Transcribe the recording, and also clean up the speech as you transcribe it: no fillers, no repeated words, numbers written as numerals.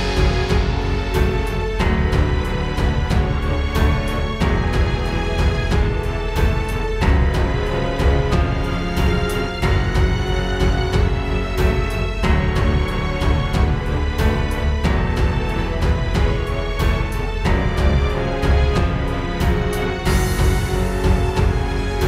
(no speech)